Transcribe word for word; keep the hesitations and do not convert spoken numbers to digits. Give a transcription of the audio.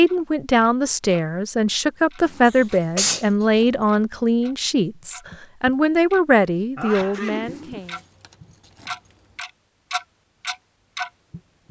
The maiden went down the stairs and shook up the feather bed and laid on clean sheets, and when they were ready the old man came.